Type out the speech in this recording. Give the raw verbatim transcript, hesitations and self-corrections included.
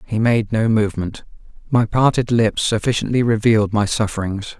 He made no movement. My parted lips sufficiently revealed my sufferings.